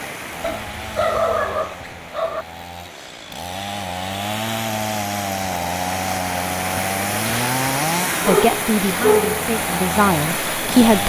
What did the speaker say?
To get through the highly fatal desire he had